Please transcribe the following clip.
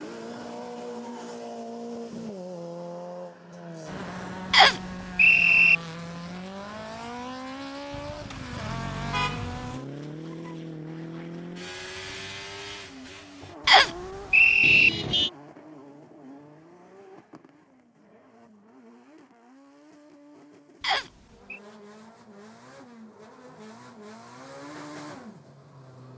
(no speech)